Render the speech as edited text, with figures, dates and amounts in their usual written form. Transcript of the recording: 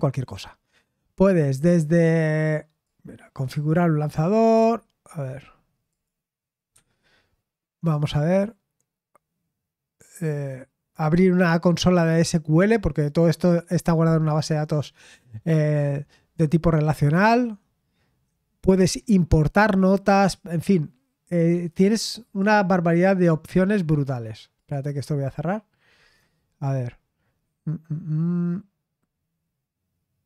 cualquier cosa. Puedes desde configurar un lanzador, a ver, vamos a ver, abrir una consola de SQL, porque todo esto está guardado en una base de datos de tipo relacional. Puedes importar notas, en fin, tienes una barbaridad de opciones brutales. Espérate que esto lo voy a cerrar. A ver.